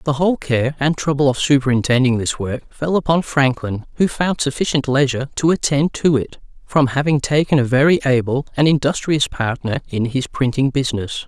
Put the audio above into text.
The whole care and trouble of superintending this work fell upon Franklin, who found sufficient leisure to attend to it, from having taken a very able and industrious partner in his printing business.